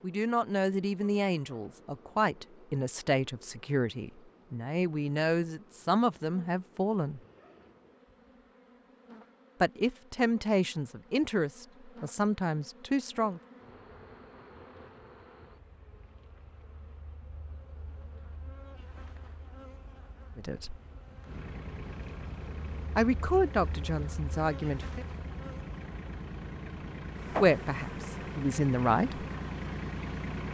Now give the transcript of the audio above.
we do not know that even the angels are quite in a state of security. Nay, we know that some of them have fallen. But if temptations of interest are sometimes too strong, I record Dr. Johnson's argument where perhaps he was in the right,